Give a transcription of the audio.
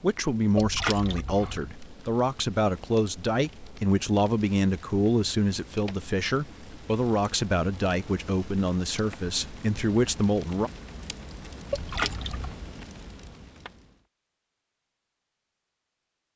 Which will be more strongly altered? The rocks about a closed dike, in which lava began to cool as soon as it filled the fissure, or the rocks about a dike which opened on the surface and through which the molten rock...